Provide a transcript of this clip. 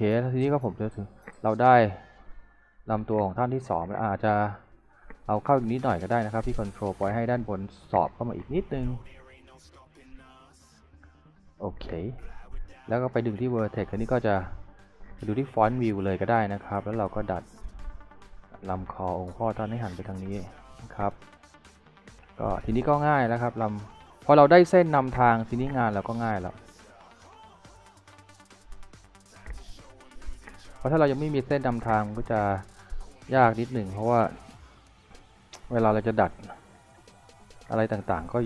ทีนี้ก็ผมจะถึงเราได้ลำตัวของท่านที่2อาจจะเอาเข้าอีกนิดหน่อยก็ได้นะครับที่ Control Point ให้ด้านบนสอบเข้ามาอีกนิดนึงโอเคแล้วก็ไปดึงที่ Vertex อันนี้ก็จะดูที่ Front View เลยก็ได้นะครับแล้วเราก็ดัดลำคอองค์พ่อท่านให้หันไปทางนี้นะครับก็ทีนี้ก็ง่ายแล้วครับพอเราได้เส้นนำทางทีนี้งานเราก็ง่ายแล้วเพราะถ้าเรายังไม่มีเส้นนำทางก็จะยากนิดหนึ่งเพราะว่าเวลาเราจะดัดอะไรต่างๆก็